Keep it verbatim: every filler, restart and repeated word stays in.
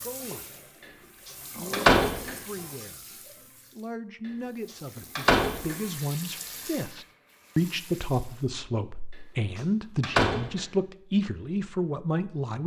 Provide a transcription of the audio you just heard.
Cola. Everywhere. Large nuggets of it, as big as one's fist, reached the top of the slope, and the genie just looked eagerly for what might lie